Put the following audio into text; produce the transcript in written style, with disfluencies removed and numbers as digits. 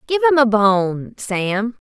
Give him a bone, Sam.